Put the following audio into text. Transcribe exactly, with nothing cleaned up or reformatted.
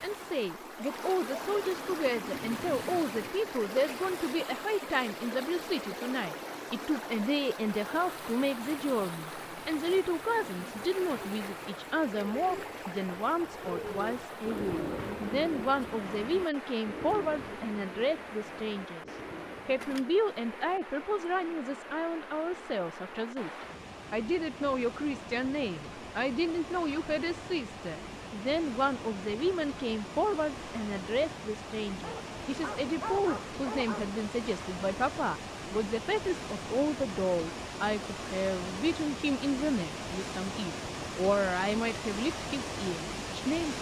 and say, "Get all the soldiers together and tell all the people there's going to be a high time in the Blue City tonight." It took a day and a half to make the journey, and the little cousins did not visit each other more than once or twice a week. Then one of the women came forward and addressed the strangers. "Captain Bill and I purpose running this island ourselves after this. I didn't know your Christian name. I didn't know you had a sister." Then one of the women came forward and addressed the stranger. Missus Eddie Paul, whose name had been suggested by Papa, was the fattest of all the dolls. I could have beaten him in the neck with some teeth, or I might have licked his ear. Each name